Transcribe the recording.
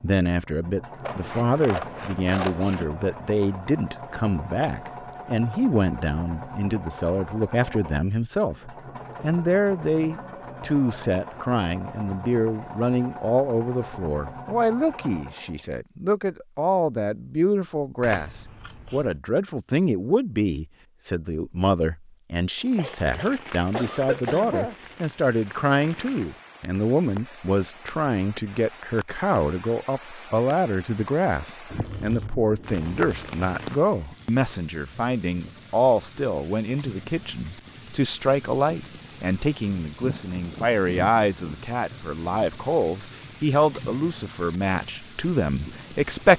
Then, after a bit, the father began to wonder that they didn't come back, and he went down into the cellar to look after them himself. And there they two sat crying, and the beer running all over the floor. "Why, look'ee," she said, "look at all that beautiful grass." "What a dreadful thing it would be," said the mother, and she sat her down beside the daughter and started crying too. And the woman was trying to get her cow to go up a ladder to the grass, and the poor thing durst not go. The messenger, finding all still, went into the kitchen to strike a light, and taking the glistening fiery eyes of the cat for live coals, he held a lucifer match to them, expecting